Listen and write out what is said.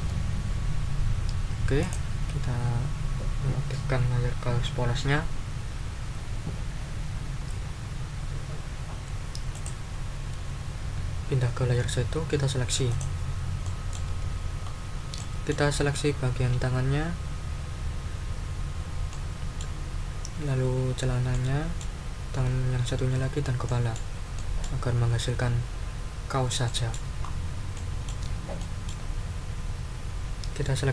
Oke, kita aktifkan layar garis polosnya. Pindah ke layar shadow, kita seleksi. Kita seleksi bagian tangannya, lalu celananya, tangan yang satunya lagi, dan kepala, agar menghasilkan kaos saja. Kita seleksi